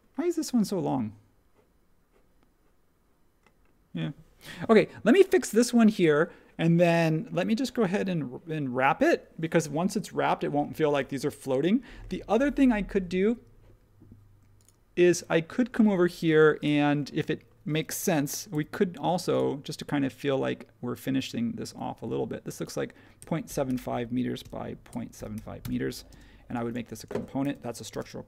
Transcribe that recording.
Why is this one so long? Yeah. Okay, let me fix this one here, and then let me just go ahead and wrap it, because once it's wrapped, it won't feel like these are floating. The other thing I could do is I could come over here, and if it makes sense, we could also, just to kind of feel like we're finishing this off a little bit, this looks like 0.75 meters by 0.75 meters, and I would make this a component. That's a structural